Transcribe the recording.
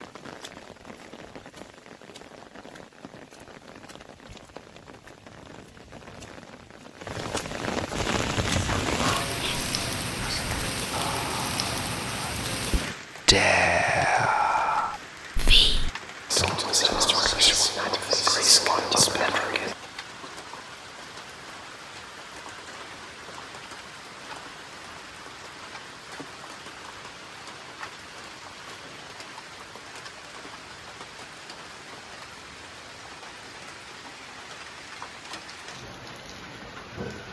(no speech)